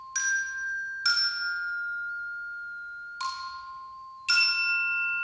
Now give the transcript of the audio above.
(no speech)